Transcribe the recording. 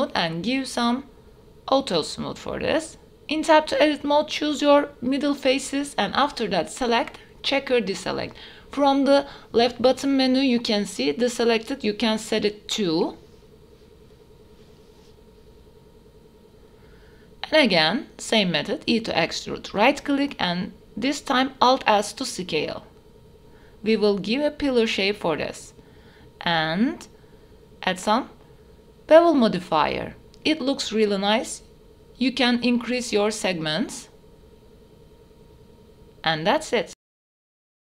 and give some auto smooth for this. In tap to edit mode, choose your middle faces and after that select checker deselect. From the left bottom menu you can see deselected, you can set it to. And again, same method, E to extrude, right click and this time Alt S to scale. We will give a pillar shape for this and add some bevel modifier. It looks really nice. You can increase your segments and that's it.